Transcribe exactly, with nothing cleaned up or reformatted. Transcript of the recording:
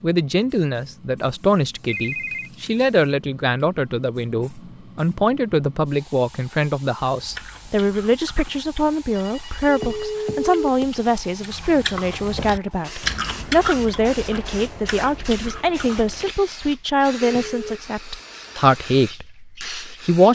With a gentleness that astonished Kitty, she led her little granddaughter to the window and pointed to the public walk in front of the house. There were religious pictures upon the bureau, prayer books, and some volumes of essays of a spiritual nature were scattered about. Nothing was there to indicate that the occupant was anything but a simple, sweet child of innocence, except... Heart ached. He watched